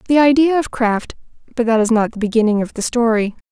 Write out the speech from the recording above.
The idea of craft, but that is not the beginning of the story.